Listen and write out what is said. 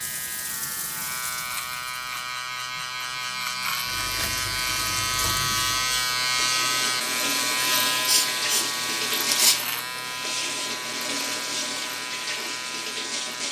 (no speech)